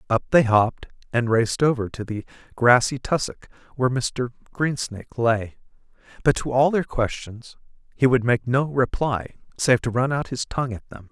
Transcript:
Up they hopped and raced over to the grassy tussock where Mr. Greensnake lay. But to all their questions he would make no reply save to run out his tongue at them.